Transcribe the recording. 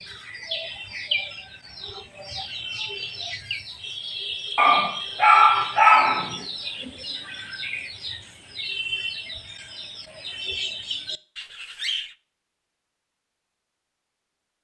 (no speech)